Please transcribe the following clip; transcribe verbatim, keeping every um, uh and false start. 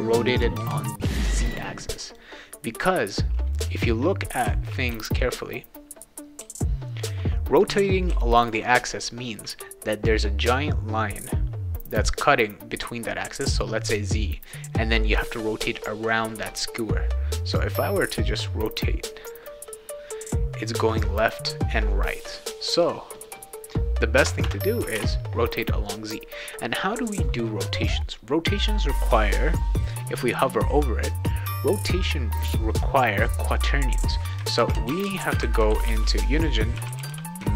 rotated on the z-axis. Because if you look at things carefully, rotating along the axis means that there's a giant line that's cutting between that axis, so let's say Z, and then you have to rotate around that skewer. So if I were to just rotate, it's going left and right. So the best thing to do is rotate along Z. And how do we do rotations? Rotations require, if we hover over it, rotations require quaternions. So we have to go into Unigine,